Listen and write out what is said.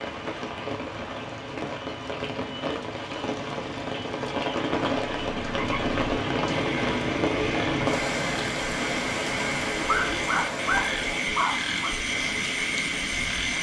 (no speech)